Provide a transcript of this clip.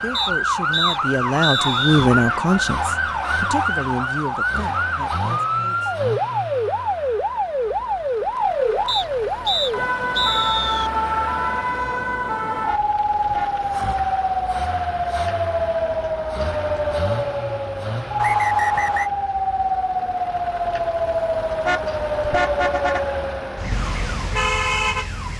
Therefore, it should not be allowed to rule in our conscience, particularly in view of the fact that